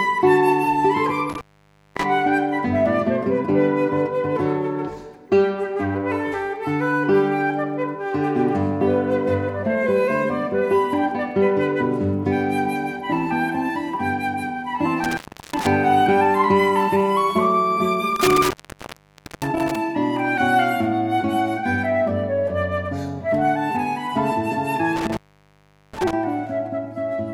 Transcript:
(no speech)